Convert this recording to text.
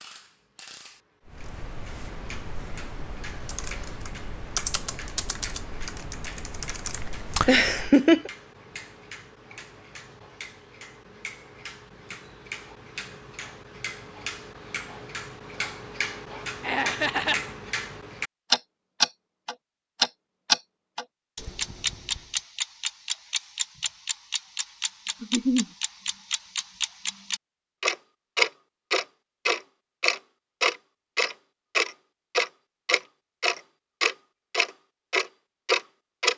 (no speech)